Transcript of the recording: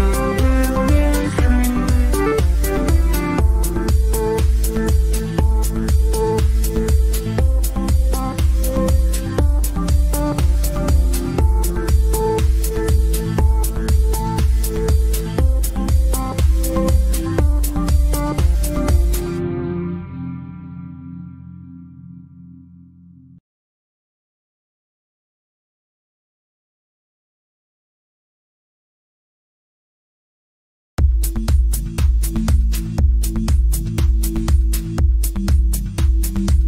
(no speech)